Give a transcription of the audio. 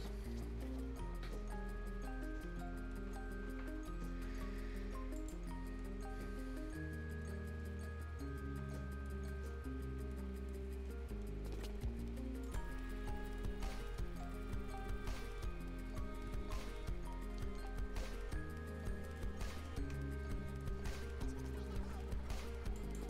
(no speech)